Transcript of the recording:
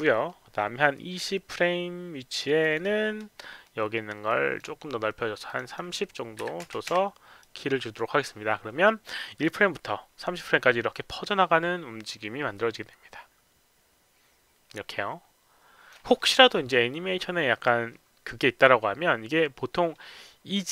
고요. 그 다음에 한 20프레임 위치에는 여기 있는 걸 조금 더 넓혀줘서 한 30 정도 줘서 키를 주도록 하겠습니다. 그러면 1프레임부터 30프레임까지 이렇게 퍼져나가는 움직임이 만들어지게 됩니다. 이렇게요. 혹시라도 이제 애니메이션에 약간 그게 있다라고 하면 이게 보통 이